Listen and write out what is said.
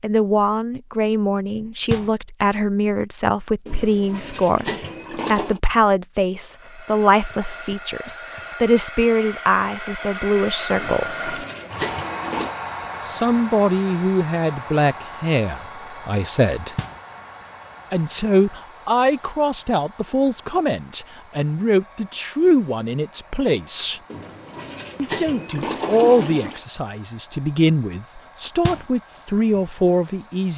In the wan, gray morning, she looked at her mirrored self with pitying scorn, at the pallid face, the lifeless features, the dispirited eyes with their bluish circles. "Somebody who had black hair," I said. And so I crossed out the false comment and wrote the true one in its place. Don't do all the exercises to begin with. Start with 3 or 4 of the easy